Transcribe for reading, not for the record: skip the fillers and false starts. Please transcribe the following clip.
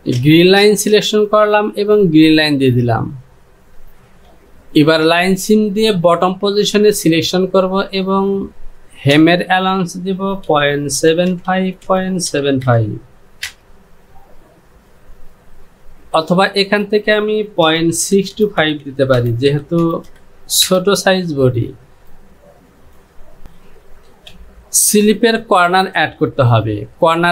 Green line selection করলাম এবং green line দিয়ে দিলাম। এবার লাইন সিম দিয়ে বটম পজিশনে সিলেকশন করব এবং হেমের অ্যালাউন্স দিব 0.75 অথবা এখান থেকে আমি 0.625 দিতে পারি, যেহেতু ছোট সাইজ বডি। স্লিপের কর্নার অ্যাড করতে হবে। কর্নার